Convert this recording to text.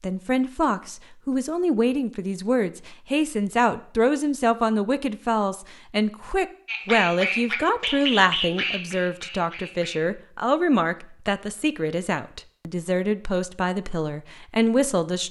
Then Friend Fox, who was only waiting for these words, hastens out, throws himself on the wicked fowls, and Well, if you've got through laughing, observed Dr. Fisher, I'll remark that the secret is out. The deserted post by the pillar, and whistled the